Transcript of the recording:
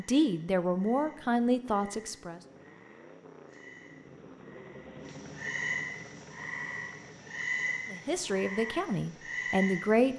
Indeed, there were more kindly thoughts expressed. The history of the county and the great